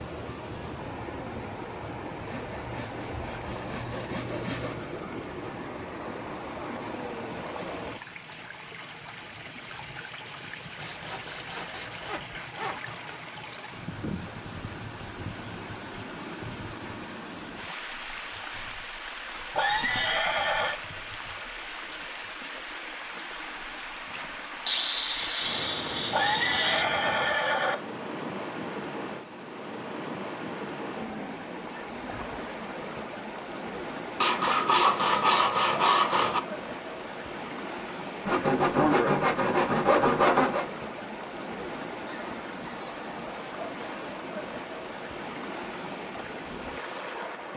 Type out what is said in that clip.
(no speech)